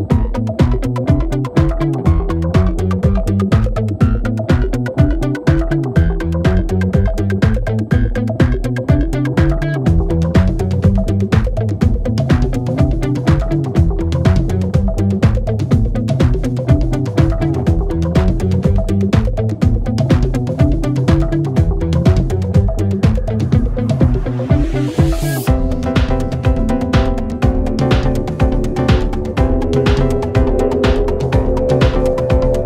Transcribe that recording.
(no speech)